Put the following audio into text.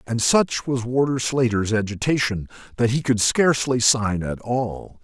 and such was Warder Slater's agitation that he could scarcely sign at all.